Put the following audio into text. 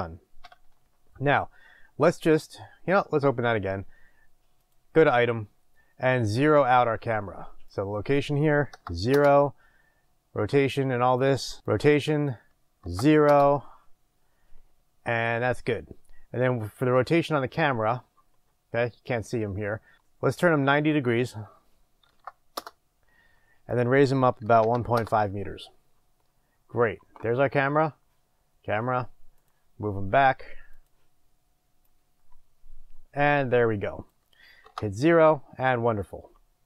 Now, let's just, let's open that again. Go to item and zero out our camera. So the location here, 0, rotation and all this, rotation, 0, and that's good. And then for the rotation on the camera, okay, you can't see him here. Let's turn him 90 degrees and then raise him up about 1.5 meters. Great, there's our camera, move him back, and there we go. Hit 0 and wonderful.